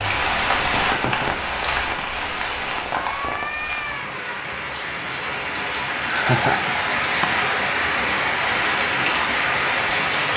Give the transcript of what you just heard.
(no speech)